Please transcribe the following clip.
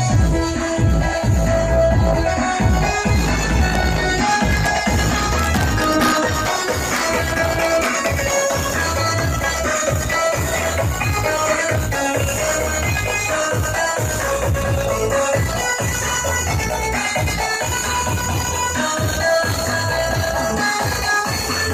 (no speech)